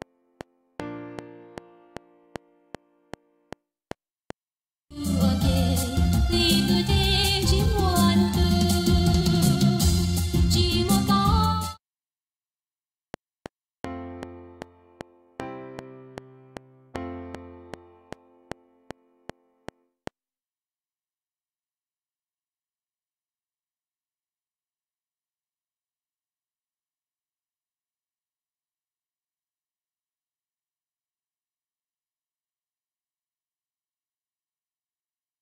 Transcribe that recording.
(no speech)